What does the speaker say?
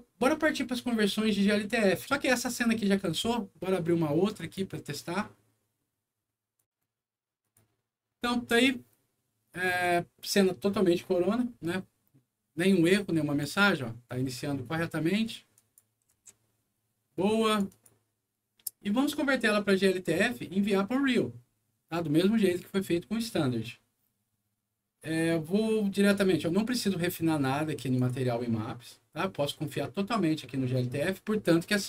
Bora partir para as conversões de GLTF. Só que essa cena aqui já cansou. Bora abrir uma outra aqui para testar. Então, tá aí. Cena totalmente corona, né? Nenhum erro, nenhuma mensagem, ó. Tá iniciando corretamente. Boa. E vamos converter ela para GLTF e enviar para o Real. Tá? Do mesmo jeito que foi feito com o Standard. Vou diretamente, eu não preciso refinar nada aqui no material em Maps. Tá? Posso confiar totalmente aqui no GLTF, portanto que a